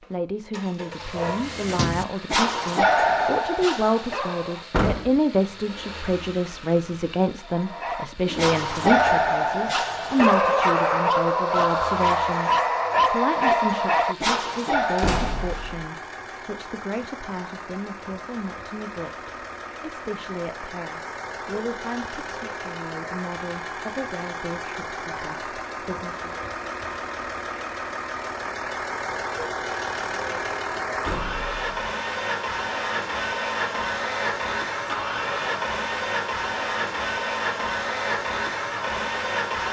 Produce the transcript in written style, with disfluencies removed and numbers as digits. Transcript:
Ladies who handle the pen, the lyre or the pistol ought to be well persuaded that any vestige of prejudice raises against them, especially in provincial cases, a multitude of unfavourable observations. Politeness in shopkeepers is a very good fortune, which the greater part of them are careful not to neglect, especially at Paris, where we find particularly the model of a well-bred shopkeeper, business.